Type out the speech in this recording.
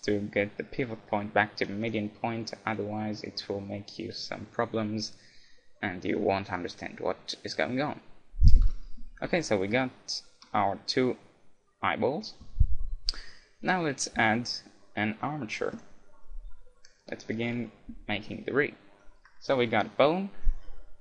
to get the pivot point back to median point, otherwise it will make you some problems and you won't understand what is going on. Okay, so we got our 2 eyeballs. Now let's add an armature. Let's begin making the rig. So we got bone,